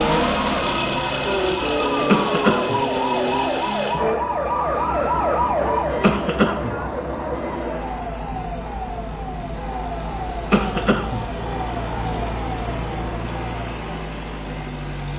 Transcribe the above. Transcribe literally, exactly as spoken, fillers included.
(no speech)